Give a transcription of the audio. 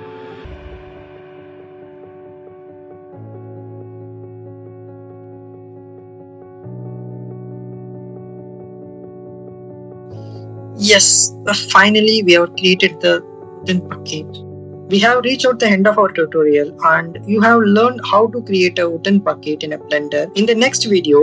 Yes, finally we have created the wooden bucket. We have reached out the end of our tutorial and you have learned how to create a wooden bucket in a Blender. In the next video,